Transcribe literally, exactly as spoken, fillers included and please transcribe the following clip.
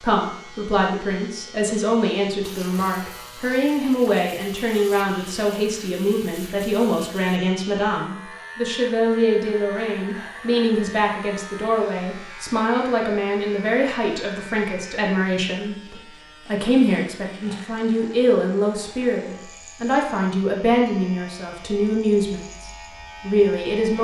"Come," replied the prince, as his only answer to the remark, hurrying him away and turning round with so hasty a movement that he almost ran against Madame. The Chevalier de Lorraine, leaning his back against the doorway, smiled like a man in the very height of the frankest admiration. "I came here expecting to find you ill and low-spirited, and I find you abandoning yourself to new amusements. Really, it is